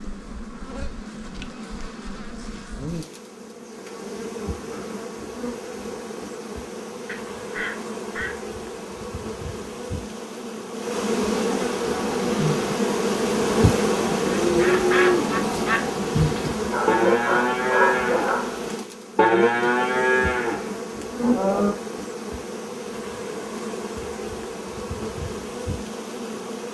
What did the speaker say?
(no speech)